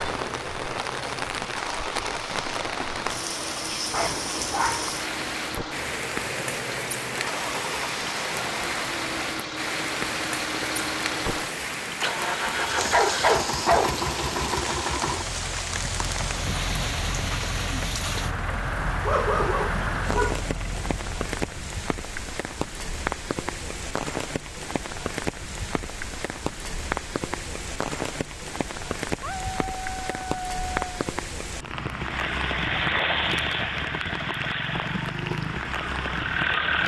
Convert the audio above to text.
(no speech)